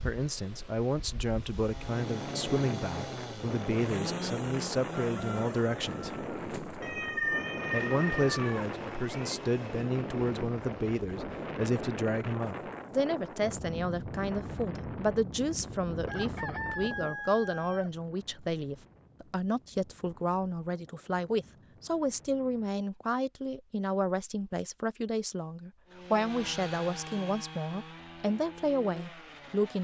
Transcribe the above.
For instance, I once dreamt about a kind of swimming bath where the bathers suddenly separated in all directions. At one place on the edge, a person stood bending towards one of the bathers as if to drag him up. They never test any other kind of food, but the juice from the leaf or twig or golden orange on which they live are not yet full grown or ready to fly with, so we still remain quietly in our resting place for a few days longer, when we shed our skin once more, and then fly away, looking